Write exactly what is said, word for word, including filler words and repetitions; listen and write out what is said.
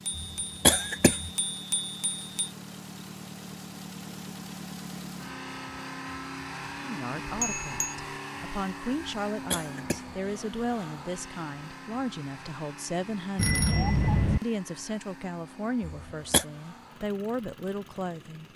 Autocrat. Upon Queen Charlotte Island, there is a dwelling of this kind, large enough to hold seven hundred Indians. Indians of Central California were first seen. They wore but little clothing.